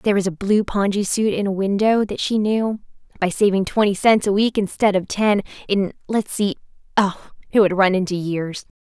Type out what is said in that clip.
There was a blue pongee suit in a window that she knew. By saving 20 cents a week instead of 10 in, it would run into years.